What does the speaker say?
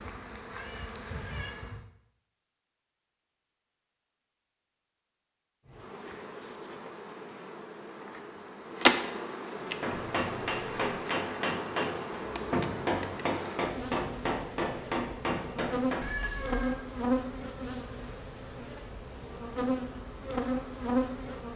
(no speech)